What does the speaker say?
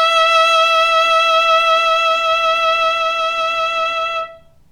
(no speech)